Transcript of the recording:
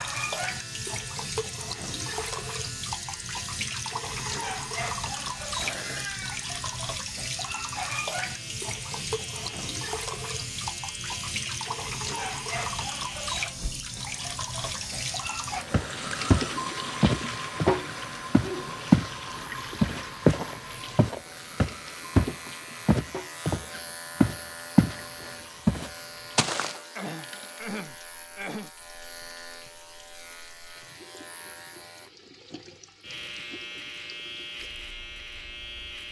(no speech)